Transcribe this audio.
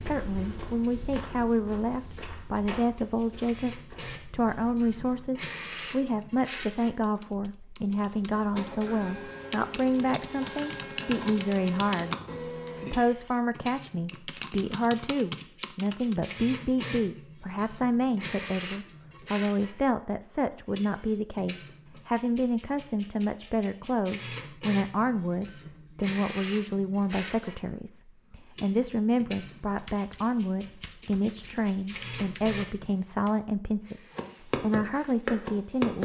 Certainly, when we think how we were left by the death of old Jacob to our own resources, we have much to thank God for in having got on so well. Not bring back something beat me very hard. Suppose Farmer catch me, beat hard too. Nothing but beat. Perhaps I may, said Edward, although he felt that such would not be the case, having been accustomed to much better clothes when at Arnwood than what were usually worn by secretaries. And this remembrance brought back Arnwood in its train, and Edward became silent and pensive. And I hardly think the attendant